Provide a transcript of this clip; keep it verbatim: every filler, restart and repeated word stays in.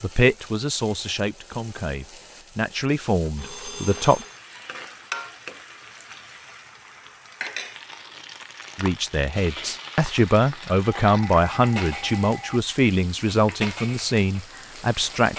The pit was a saucer-shaped concave, naturally formed, with a top reached their heads. Bathsheba, overcome by a hundred tumultuous feelings resulting from the scene, abstract